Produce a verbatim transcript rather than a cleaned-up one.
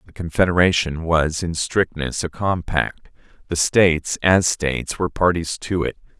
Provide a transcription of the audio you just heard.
The Confederation was in strictness a compact. The states, as states, were parties to it.